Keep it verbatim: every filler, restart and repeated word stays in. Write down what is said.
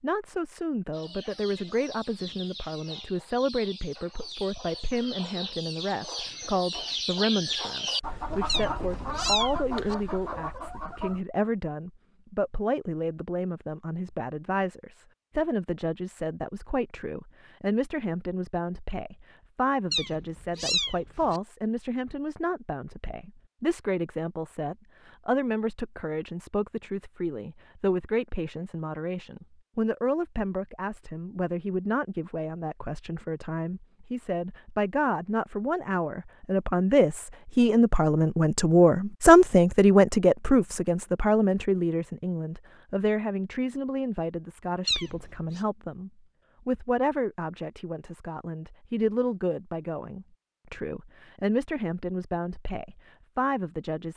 Not so soon, though, but that there was a great opposition in the Parliament to a celebrated paper put forth by Pym and Hampden and the rest, called the Remonstrance, which set forth all the illegal acts that the king had ever done, but politely laid the blame of them on his bad advisers. Seven of the judges said that was quite true, and Mister Hampden was bound to pay. Five of the judges said that was quite false, and Mister Hampden was not bound to pay. This great example set, other members took courage and spoke the truth freely, though with great patience and moderation. When the Earl of Pembroke asked him whether he would not give way on that question for a time, he said, "By God, not for one hour," and upon this he and the Parliament went to war. Some think that he went to get proofs against the parliamentary leaders in England of their having treasonably invited the Scottish people to come and help them. With whatever object he went to Scotland, he did little good by going. True, and Mister Hampden was bound to pay. Five of the judges